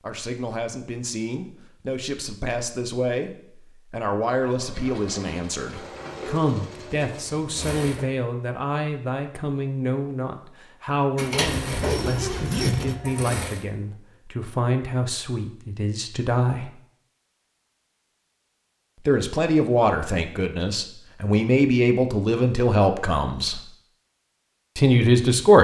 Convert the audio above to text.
Our signal hasn't been seen, no ships have passed this way, and our wireless appeal isn't answered. Come, death so subtly veiled that I, thy coming, know not how or when, lest it should give me life again, to find how sweet it is to die. There is plenty of water, thank goodness, and we may be able to live until help comes. Continued his discourse.